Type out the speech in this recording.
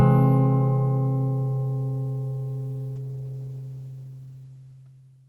(no speech)